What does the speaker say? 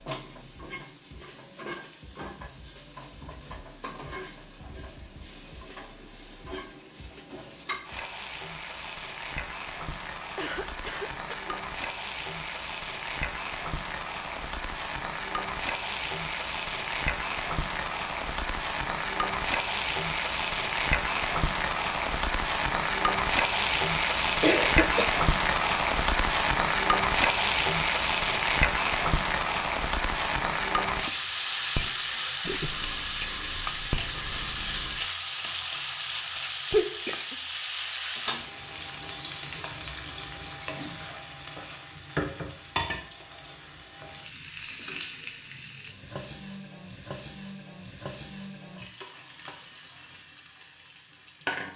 (no speech)